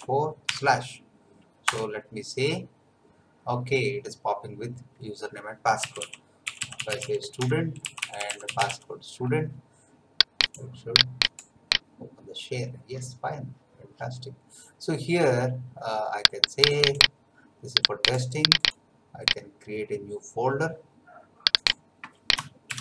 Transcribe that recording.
// so let me say, okay, it is popping with username and passcode. If I say student and passcode student, it should open the share. Yes, fine, fantastic. So here I can say this is for testing. I can create a new folder.